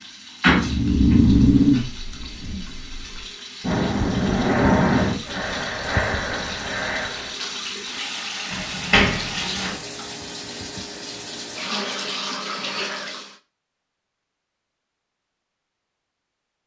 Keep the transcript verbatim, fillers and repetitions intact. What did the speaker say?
(no speech)